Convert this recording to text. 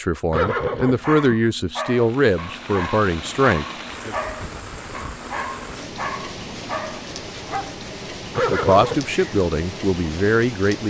reform and the further use of steel ribs for imparting strength. The cost of shipbuilding will be very greatly